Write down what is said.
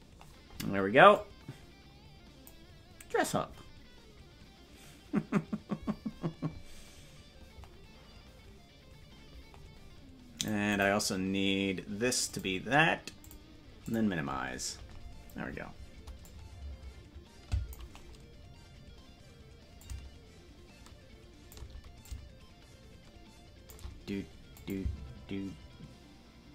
There we go. Dress up. And I also need this to be that. And then minimize. There we go. Do.